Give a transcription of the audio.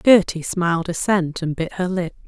Gertie smiled assent and bit her lip.